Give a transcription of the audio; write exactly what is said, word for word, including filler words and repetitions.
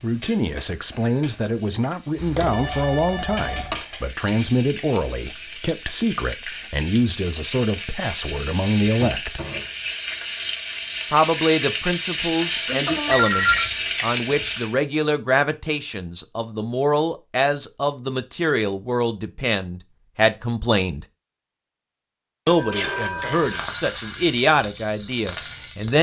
Rutinius explains that it was not written down for a long time, but transmitted orally, kept secret, and used as a sort of password among the elect. Probably the principles and the elements on which the regular gravitations of the moral as of the material world depend had complained. Nobody ever heard of such an idiotic idea, and then